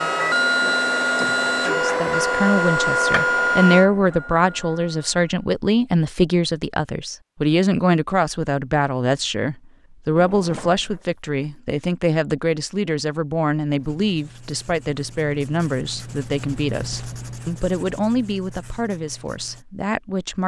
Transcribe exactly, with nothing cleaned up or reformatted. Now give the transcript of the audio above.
That was Colonel Winchester, and there were the broad shoulders of Sergeant Whitley and the figures of the others. But he isn't going to cross without a battle, that's sure. The rebels are flushed with victory. They think they have the greatest leaders ever born, and they believe, despite the disparity of numbers, that they can beat us. But it would only be with a part of his force, that which